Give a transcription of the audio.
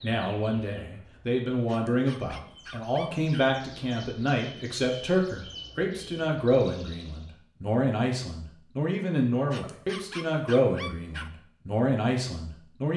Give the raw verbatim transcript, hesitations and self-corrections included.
Now, one day, they had been wandering about, and all came back to camp at night except Turker. Grapes do not grow in Greenland, nor in Iceland, nor even in Norway. Grapes do not grow in Greenland, nor in Iceland,